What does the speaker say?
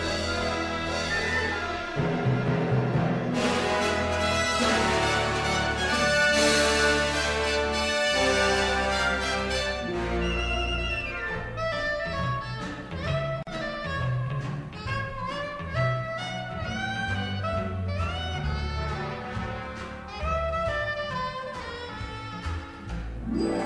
(no speech)